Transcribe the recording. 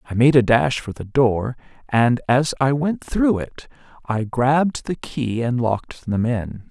I made a dash for the door, and as I went through it, I grabbed the key and locked them in.